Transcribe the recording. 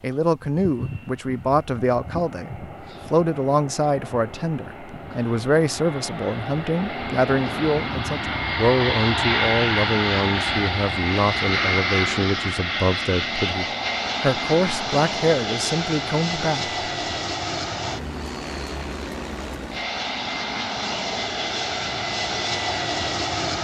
A little canoe, which we bought of the alcalde, floated alongside for a tender, and was very serviceable in hunting, gathering fuel, etc. Woe unto all loving ones who have not an elevation which is above their pity. Her coarse black hair was simply combed back.